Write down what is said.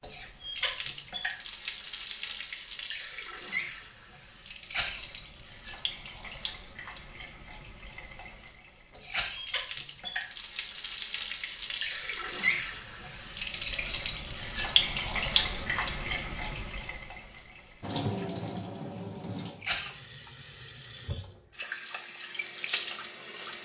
(no speech)